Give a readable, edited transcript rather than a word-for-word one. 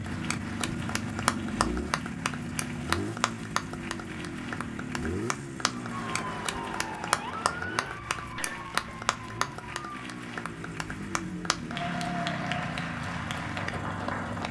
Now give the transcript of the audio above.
(no speech)